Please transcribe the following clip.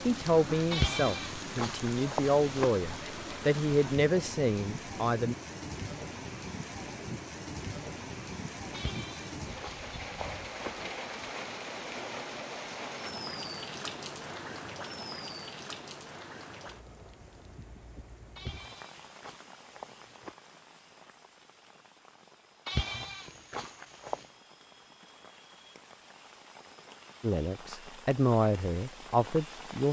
He told me himself, continued the old lawyer, that he had never seen either Lennox admired her, offered your